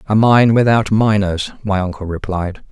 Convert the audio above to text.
"A mine without miners," my uncle replied.